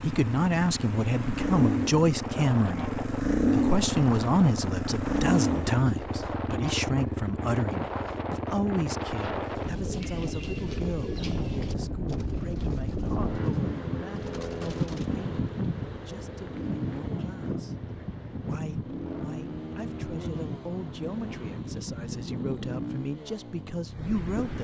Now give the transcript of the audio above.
He could not ask him what had become of Joyce Cameron. The question was on his lips a dozen times, but he shrank from uttering it. "I've always cared, ever since I was a little girl, coming here to school and breaking my heart over your back, although I'm able just to be in your class. Why, I've treasured up old geometry exercises you wrote out for me just because you wrote them.